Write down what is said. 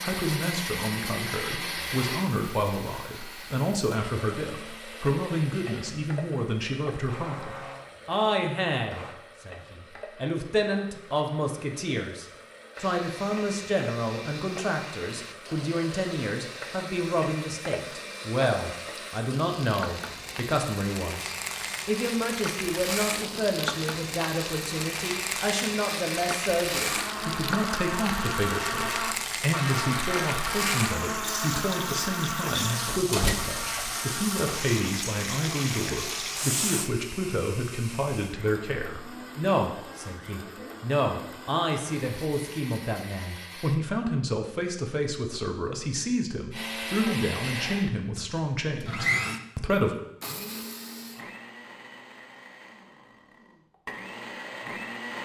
Clytemnestra, on the contrary, was honored while alive, and also after her death, for loving goodness even more than she loved her father. I have, said he, a lieutenant of musketeers, tried the farmers general and contractors who during 10 years have been robbing the state. Well, I do not know the customary ones. If your majesty were not to furnish me with that opportunity, I should not the less serve you. He could not take off the fatal shirt, and as he tore off portions of it, he tore at the same time his quivering flesh. The two left Hades by an ivory door, the key of which Pluto had confided to their care. No, said he. No, I see the whole scheme of that man. When he found himself face to face with Cerberus, he seized him, threw him down, and chained him with strong chains. The threat of